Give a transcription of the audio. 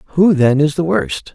Who then is the worst?